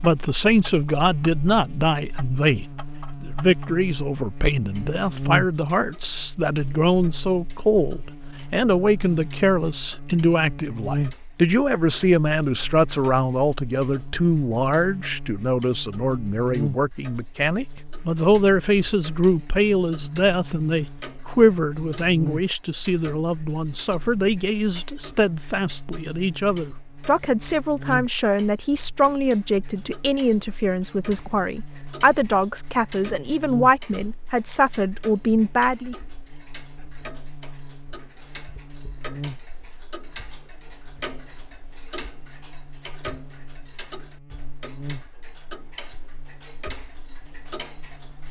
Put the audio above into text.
But the saints of God did not die in vain. Their victories over pain and death fired the hearts that had grown so cold and awakened the careless into active life. Did you ever see a man who struts around altogether too large to notice an ordinary working mechanic? But though their faces grew pale as death and they quivered with anguish to see their loved ones suffer, they gazed steadfastly at each other. Jock had several times shown that he strongly objected to any interference with his quarry. Other dogs, Kaffirs, and even white men had suffered or been badly.